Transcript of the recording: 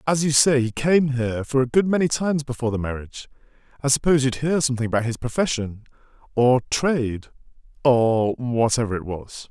As you say, he came here for a good many times before the marriage. I suppose you'd hear something about his profession, or trade, or whatever it was.